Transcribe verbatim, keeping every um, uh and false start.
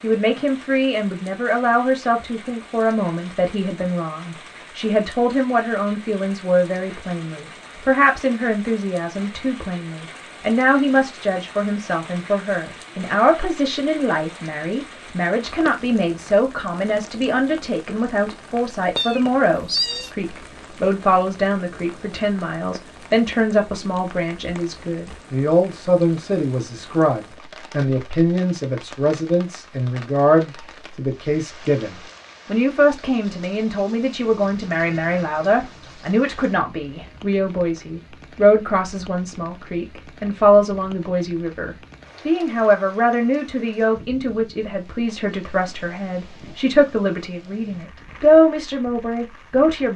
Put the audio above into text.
He would make him free, and would never allow herself to think for a moment that he had been wrong. She had told him what her own feelings were very plainly, perhaps in her enthusiasm too plainly, and now he must judge for himself and for her. In our position in life, Mary, marriage cannot be made so common as to be undertaken without foresight for the morrow. Creek. Road follows down the creek for ten miles, then turns up a small branch and is good. The old southern city was described, and the opinions of its residents in regard to the case given. When you first came to me and told me that you were going to marry Mary Lowther, I knew it could not be. Rio Boise. Road crosses one small creek, and follows along the Boise River. Being, however, rather new to the yoke into which it had pleased her to thrust her head, she took the liberty of reading it. Go, Mister Mowbray, go to your